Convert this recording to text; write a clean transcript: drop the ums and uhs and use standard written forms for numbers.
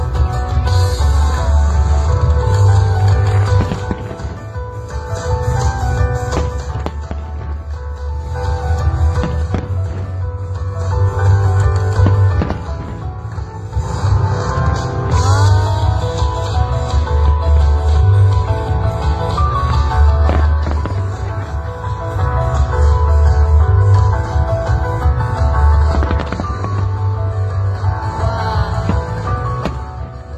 (no speech)